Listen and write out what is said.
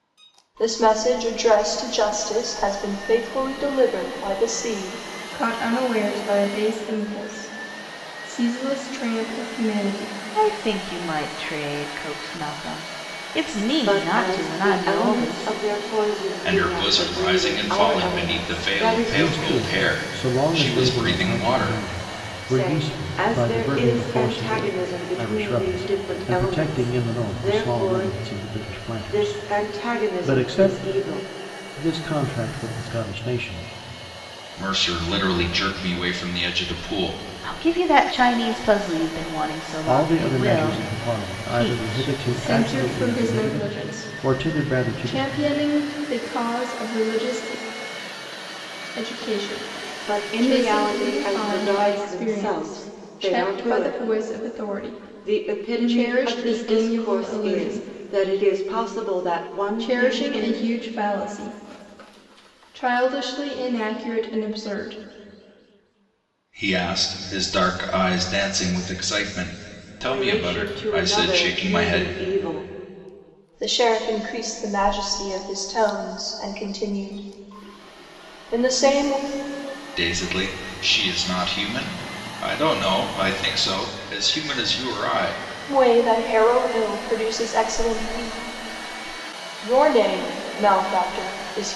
This message addressed to justice has been faithfully delivered by the seed, caught unawares by a base impulse, ceaseless tramp of humanity. I think you might trade, coaxed Malcolm. It's mean not to when I know this. And her bosom rising and falling beneath the veil of pale gold hair. She was breathing water. As there is antagonism between these different elements, therefore, this antagonism is evil. This contract with the Scottish nation. Mercer literally jerked me away from the edge of the pool. I'll give you that Chinese puzzle you've been wanting so long. All the other measures of the Parliament either hitherto censored from his negligence, or tended rather to championing the cause of religious education. But in reality, as regards themselves, checked by the voice of authority. The epitome of this discourse is that it is possible that one cherishing a huge fallacy, childishly inaccurate and absurd. He asked, his dark eyes dancing with excitement. Tell me about it, I said, shaking my head. The sheriff increased the majesty of his tones and continued. In the same dazedly, she is not human? I don't know, I think so. As human as you or I. Way that Harrow Hill produces excellent meat. Your name, malefactor, is